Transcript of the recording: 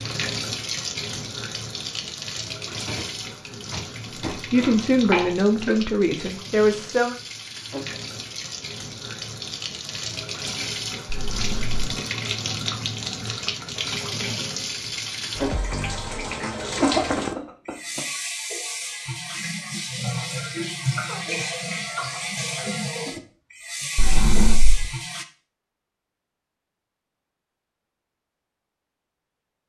You can soon bring the Gnome King to reason. There was so...